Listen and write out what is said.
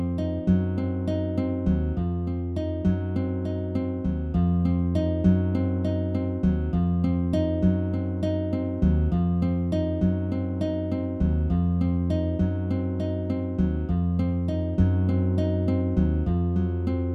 (no speech)